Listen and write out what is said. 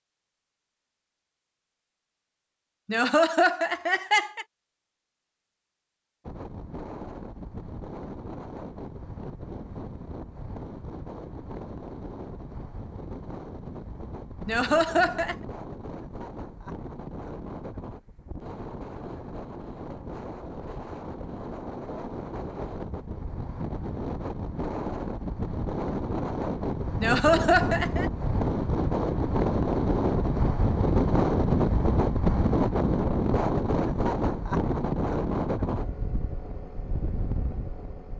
No. No. No.